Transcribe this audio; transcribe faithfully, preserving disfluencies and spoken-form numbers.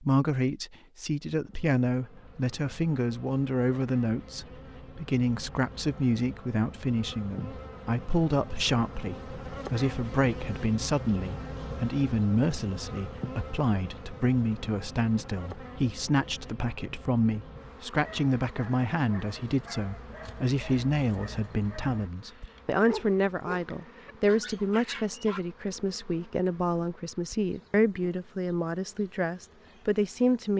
Marguerite, seated at the piano, let her fingers wander over the notes, beginning scraps of music without finishing them. I pulled up sharply, as if a brake had been suddenly, and even mercilessly, applied to bring me to a standstill. He snatched the packet from me, scratching the back of my hand as he did so, as if his nails had been talons. The aunts were never idle. There was to be much festivity Christmas week and a ball on Christmas Eve. Very beautifully and modestly dressed, but they seemed to me